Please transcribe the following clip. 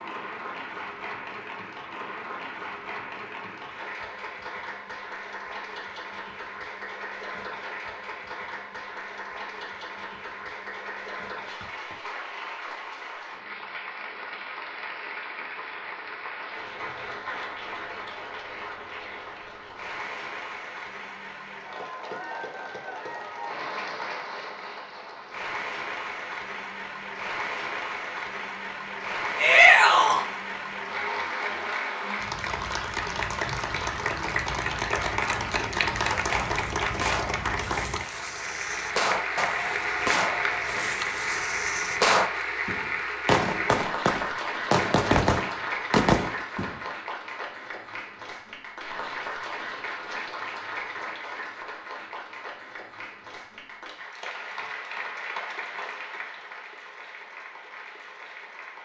(no speech)